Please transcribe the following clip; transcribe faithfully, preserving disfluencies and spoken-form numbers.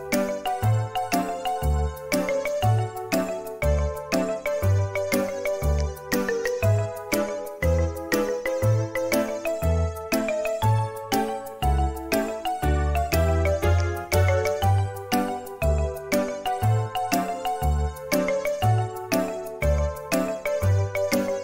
(no speech)